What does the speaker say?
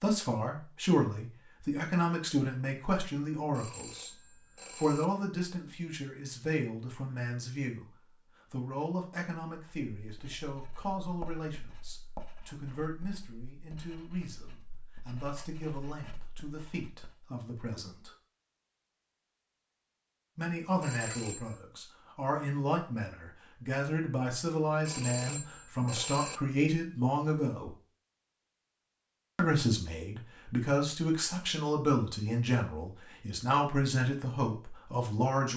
Thus far, surely, the economic student may question the oracles. For though the distant future is veiled from man's view, the role of economic theory is to show causal relations, to convert mystery into reason, and thus to give a lamp to the feet of the present. Many other natural products are in like manner gathered by civilized man from a stock created long ago. Progress is made because to exceptional ability in general is now presented the hope of large